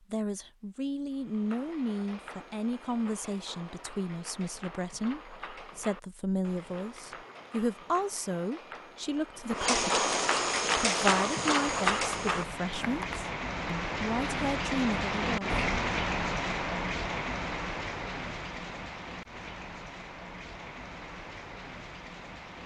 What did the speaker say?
There is really no need for any conversation between us, Miss Le Breton, said the familiar voice. You have also, she looked to the cocktails, provided my guests with refreshments. White-haired dreamer that he was.